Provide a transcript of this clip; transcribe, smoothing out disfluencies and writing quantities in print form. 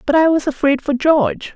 But I was afraid for George.